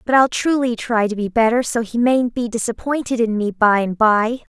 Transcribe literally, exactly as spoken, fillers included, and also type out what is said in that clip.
but I'll truly try to be better so he mayn't be disappointed in me by and by.